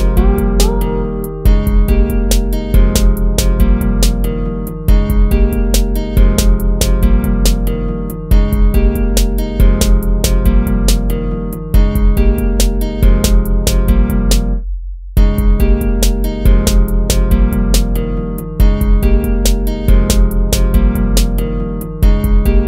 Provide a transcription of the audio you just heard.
(no speech)